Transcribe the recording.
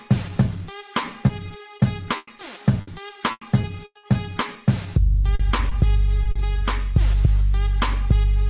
(no speech)